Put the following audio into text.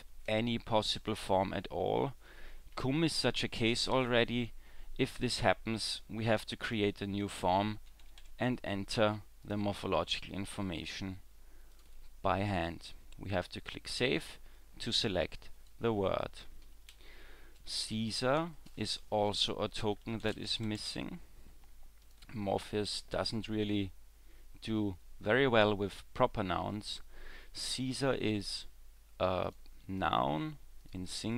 any possible form at all. Cum is such a case already. If this happens, we have to create a new form and enter the morphological information by hand. We have to click Save to select the word. Caesar is also a token that is missing. Morpheus doesn't really do very well with proper nouns. Caesar is a noun in singular.